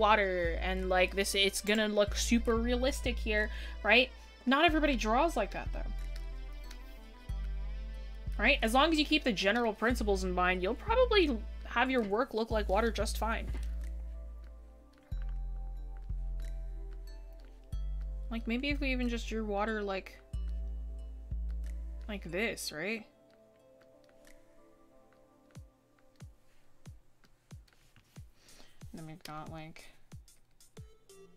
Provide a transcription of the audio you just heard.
water and like this, it's gonna look super realistic here, right? Not everybody draws like that though. Right? As long as you keep the general principles in mind, you'll probably have your work look like water just fine. Like, maybe if we even just drew water like this, right? Then we've got, like,